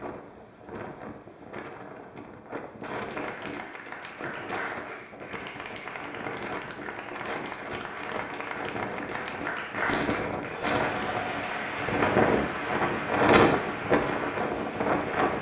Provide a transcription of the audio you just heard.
(no speech)